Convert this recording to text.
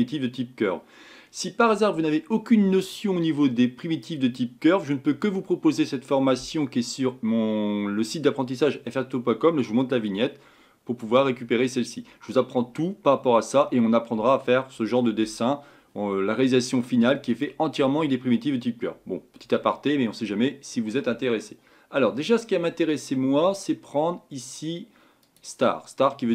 de type curve. Si par hasard vous n'avez aucune notion au niveau des primitives de type curve, je ne peux que vous proposer cette formation qui est sur le site d'apprentissage frtuto.com. Je vous montre la vignette pour pouvoir récupérer celle-ci. Je vous apprends tout par rapport à ça et on apprendra à faire ce genre de dessin, la réalisation finale qui est fait entièrement avec des primitives de type curve. Bon, petit aparté, mais on ne sait jamais si vous êtes intéressé. Alors déjà, ce qui va m'intéresser moi, c'est prendre ici star qui veut